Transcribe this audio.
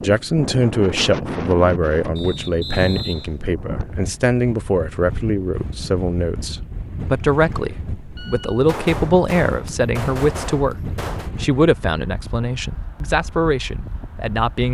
Jackson turned to a shelf of the library on which lay pen, ink, and paper, and standing before it rapidly wrote several notes. But directly, with a little capable air of setting her wits to work, she would have found an explanation. Exasperation at not being